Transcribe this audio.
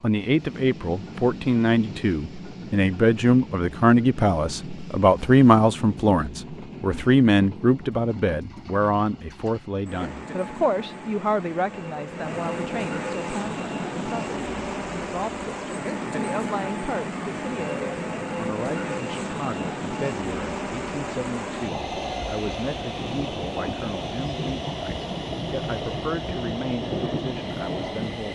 On the 8th of April, 1492, in a bedroom of the Carnegie Palace, about 3 miles from Florence, were 3 men grouped about a bed, whereon a 4th lay dying. But of course, you hardly recognize them while the train is still passing the process. Golf district and the outlying parts of the city area. On arriving in Chicago in February 1872, I was met at the depot by Colonel M. B. Price, yet I preferred to remain in the position I was then holding.